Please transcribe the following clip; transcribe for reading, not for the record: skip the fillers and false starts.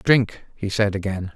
"Drink," he said again.